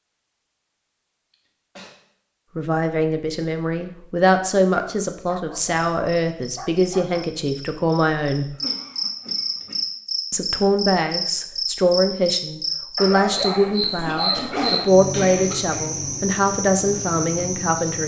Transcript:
reviving a bitter memory, without so much as a plot of sour earth as big as your handkerchief to call my own. Of torn bags, straw and hessian, were lashed a wooden plough, a broad-bladed shovel, and half a dozen farming and carpentry